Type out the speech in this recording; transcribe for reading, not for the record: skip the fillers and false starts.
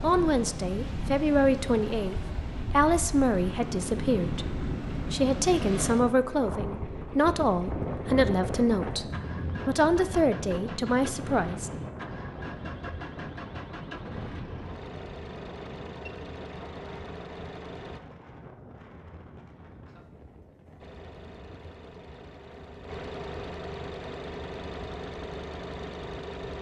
On Wednesday, February 28th, Alice Murray had disappeared. She had taken some of her clothing, not all, and had left a note. But on the third day, to my surprise,